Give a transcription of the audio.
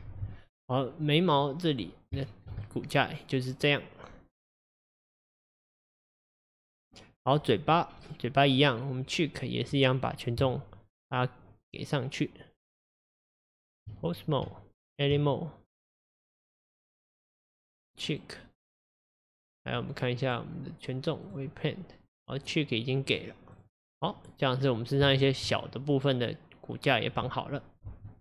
好，眉毛这里的骨架就是这样。好，嘴巴一样，我们 cheek 也是一样，把权重把它给上去。Osmo Animal cheek， 来我们看一下我们的权重 Weight， 好 cheek 已经给了。好，这样是我们身上一些小的部分的骨架也绑好了。